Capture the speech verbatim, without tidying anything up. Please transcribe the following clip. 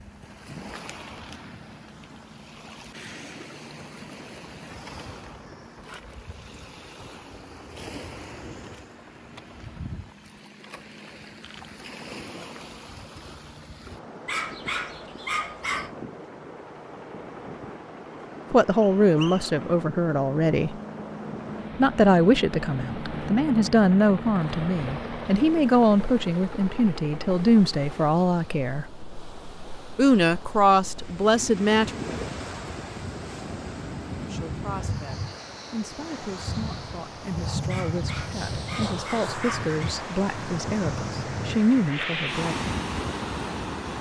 What the whole room must have overheard already. Not that I wish it to come out. The man has done no harm to me, and he may go on poaching with impunity till doomsday for all I care. Una crossed blessed match. Prospect. In spite of his smart frock and his straw-whisked hat, and his false whiskers black as Erebus, she knew him for her brother.